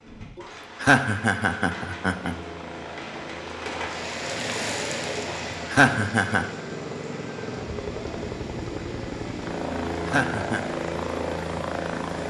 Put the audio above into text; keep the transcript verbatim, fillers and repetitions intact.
(no speech)